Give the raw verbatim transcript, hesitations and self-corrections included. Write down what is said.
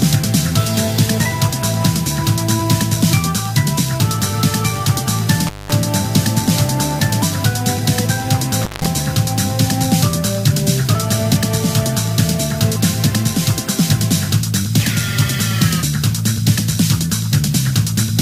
(no speech)